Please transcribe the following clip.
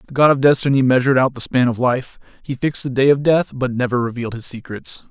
The god of destiny measured out the span of life. He fixed the day of death, but never revealed his secrets.